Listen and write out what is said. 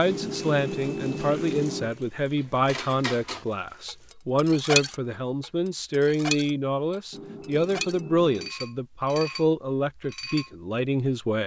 Sides slanting and partly inset with heavy biconvex glass, one reserved for the helmsman steering the Nautilus, the other for the brilliance of the powerful electric beacon lighting his way.